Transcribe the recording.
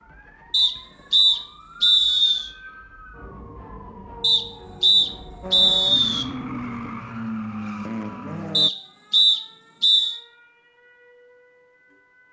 (no speech)